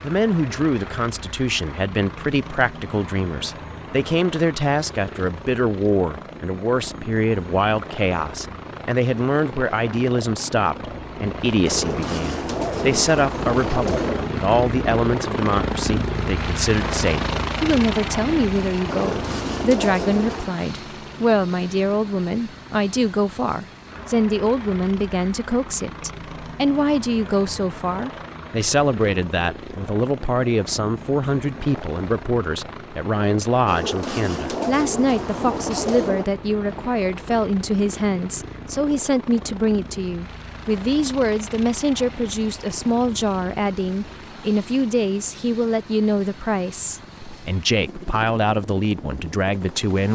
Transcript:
The men who drew the Constitution had been pretty practical dreamers. They came to their task after a bitter war and a worse period of wild chaos, and they had learned where idealism stopped and idiocy began. They set up a republic with all the elements of democracy they considered safe. "You will never tell me whither you go," the dragon replied. "Well, my dear old woman, I do go far." Then the old woman began to coax it. "And why do you go so far?" They celebrated that with a little party of some 400 people and reporters at Ryan's Lodge in Canada. "Last night the fox's liver that you required fell into his hands, so he sent me to bring it to you." With these words, the messenger produced a small jar, adding, "In a few days he will let you know the price." And Jake piled out of the lead one to drag the two in